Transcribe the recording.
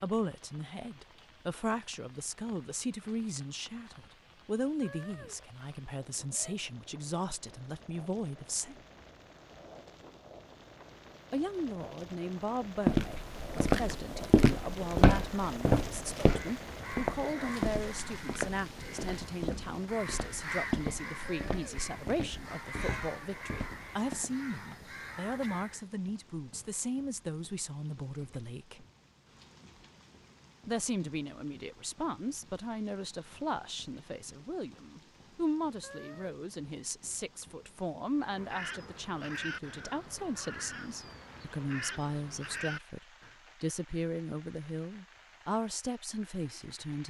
A bullet in the head, a fracture of the skull, the seat of reason shattered. With only these can I compare the sensation which exhausted and left me void of sense. A young lord named Bob Burnley was president of the club, while Matt Munn was the spokesman, who called on the various students and actors to entertain the town roysters who dropped in to see the free and easy celebration of the football victory. I have seen them. They are the marks of the neat boots, the same as those we saw on the border of the lake. There seemed to be no immediate response, but I noticed a flush in the face of William, who modestly rose in his 6-foot form and asked if the challenge included outside citizens. Echoing spires of Stratford, disappearing over the hill, our steps and faces turned to